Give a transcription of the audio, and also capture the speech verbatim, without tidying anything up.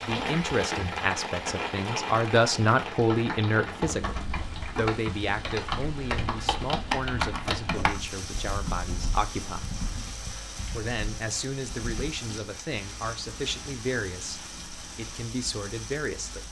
The interesting aspects of things are thus not wholly inert physically, though they be active only in these small corners of physical nature which our bodies occupy. For then, as soon as the relations of a thing are sufficiently various, it can be sorted variously.